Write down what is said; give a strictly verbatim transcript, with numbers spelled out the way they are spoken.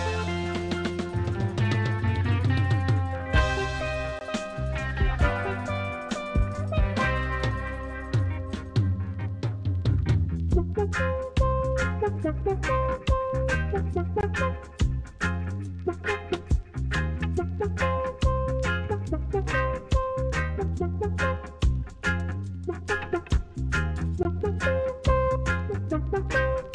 (no speech)